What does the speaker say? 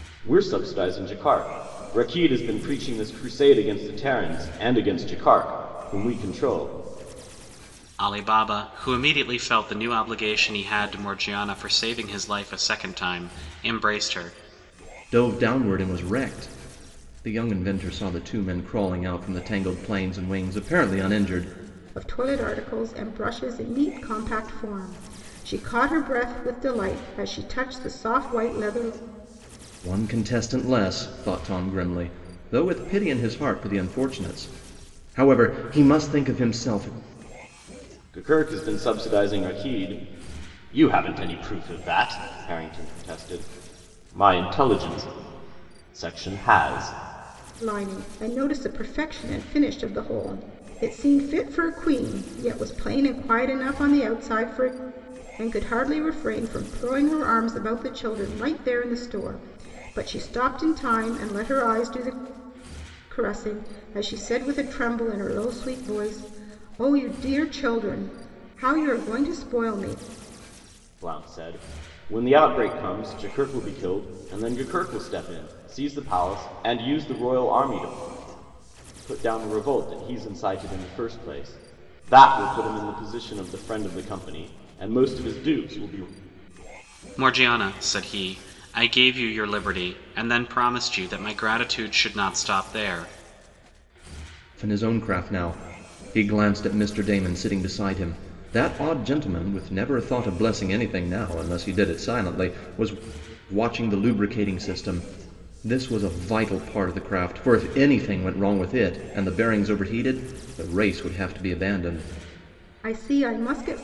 We're subsidizing Jakar. Rakid has been preaching this crusade against the Terrans and against Jakar, whom we control. Ali Baba, who immediately felt the new obligation he had to Morgiana for saving his life a second time, embraced her. Dove downward and was wrecked. The young inventor saw the two men crawling out from the tangled planes and wings, apparently uninjured. Of toilet articles and brushes in neat, compact form. She caught her breath with delight as she touched the soft white leather. One contestant less, thought Tom grimly, though with pity in his heart for the unfortunates. However, he must think of himself. Gurk has been subsidizing Rakid. You haven't any proof of that, Harrington protested. My intelligence section has. Lining, I noticed the perfection and finish of the whole. It seemed fit for a queen, yet was plain and quiet enough on the outside for a... and could hardly refrain from throwing her arms about the children right there in the store. But she stopped in time and let her eyes do the caressing, as she said with a tremble in her low, sweet voice, "Oh, you dear children, how you are going to spoil me." Blount said, "When the outbreak comes, Jakirk will be killed, and then Gurk will step in, seize the palace, and use the royal army to put down the revolt that he's incited in the first place. That will put him in the position of the friend of the company, and most of his dupes will be..." "Morgiana," said he, "I gave you your liberty, and then promised you that my gratitude should not stop there." In his own craft now, he glanced at Mr. Damon sitting beside him. That odd gentleman, with never a thought of blessing anything now, unless he did it silently, was watching the lubricating system. This was a vital part of the craft, for if anything went wrong with it, and the bearings overheated, the race would have to be abandoned. "I see I must get